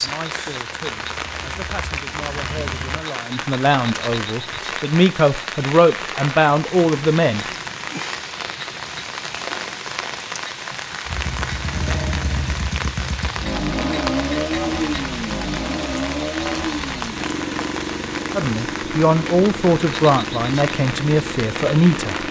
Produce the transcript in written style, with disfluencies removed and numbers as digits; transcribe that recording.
Nice little pinch as the passengers now were herded in a line from the lounge oval that Miko had roped and bound all of the men. Suddenly, beyond all thought of Grantline, there came to me a fear for Anita.